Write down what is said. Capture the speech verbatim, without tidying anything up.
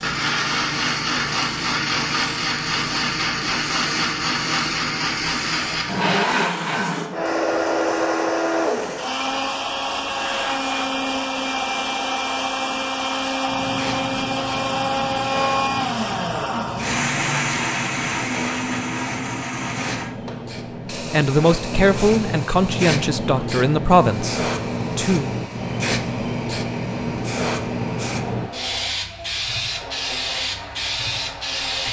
and the most careful and conscientious doctor in the province, too.